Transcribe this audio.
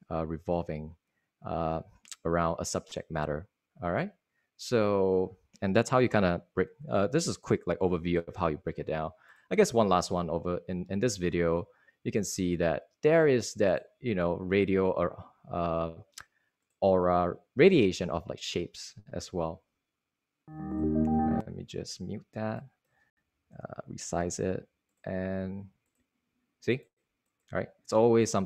revolving around a subject matter. All right. So, and that's how you kind of break. This is a quick like overview of how you break it down. I guess one last one over in this video, you can see that there is that, radio or aura radiation of like shapes as well. Let me just mute that, resize it, and see, all right, it's always something